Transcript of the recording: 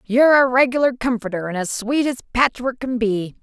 You're a regular comforter and as sweet as patchwork can be.